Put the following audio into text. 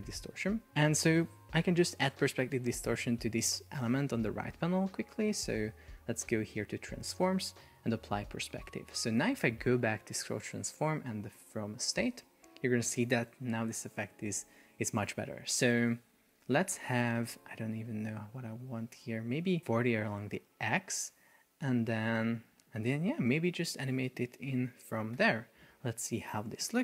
distortion. And so I can just add perspective distortion to this element on the right panel quickly. So let's go here to transforms and apply perspective. So now if I go back to scroll transform and the from state, you're going to see that now this effect is much better. So let's have, I don't even know what I want here, maybe 40 along the X, and then yeah, maybe just animate it in from there. Let's see how this looks.